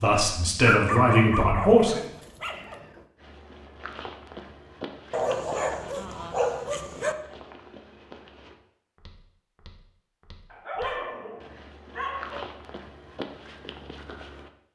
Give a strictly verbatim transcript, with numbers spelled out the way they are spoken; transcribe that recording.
Thus, instead of riding upon horses,